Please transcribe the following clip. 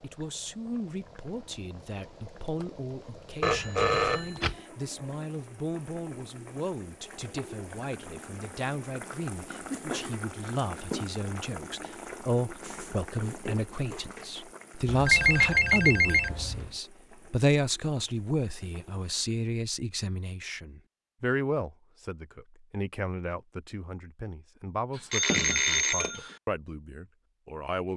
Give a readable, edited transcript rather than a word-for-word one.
It was soon reported that upon all occasions of the kind, the smile of Bonbon was wont to differ widely from the downright grin with which he would laugh at his own jokes, or welcome an acquaintance. The philosopher had other weaknesses, but they are scarcely worthy our serious examination. "Very well," said the cook, and he counted out the 200 pennies, and Babo slipped them into his pocket. "Right, Bluebeard, or I will